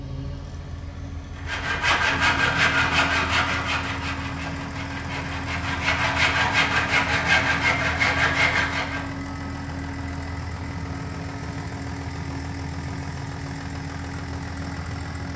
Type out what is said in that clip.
(no speech)